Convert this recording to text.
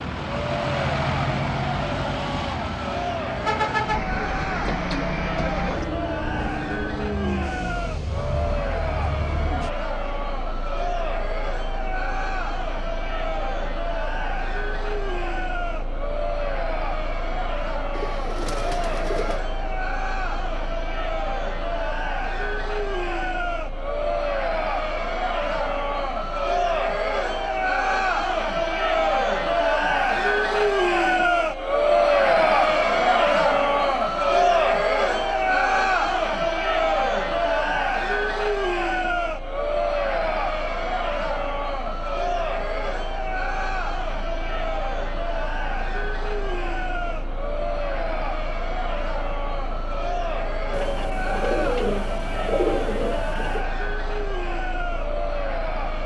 (no speech)